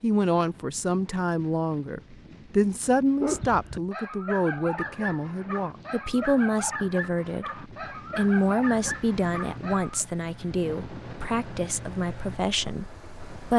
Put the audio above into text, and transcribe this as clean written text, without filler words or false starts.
He went on for some time longer, then suddenly stopped to look at the road where the camel had walked. The people must be diverted, and more must be done at once than I can do. Practice of my profession.